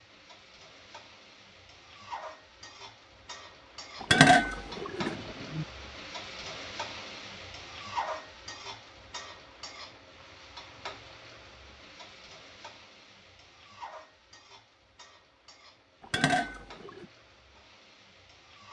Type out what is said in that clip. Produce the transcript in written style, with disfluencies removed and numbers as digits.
(no speech)